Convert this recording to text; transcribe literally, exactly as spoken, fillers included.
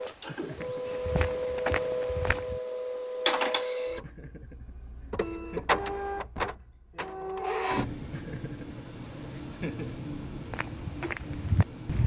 (no speech)